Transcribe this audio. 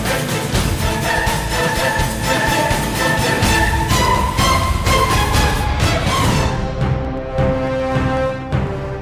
(no speech)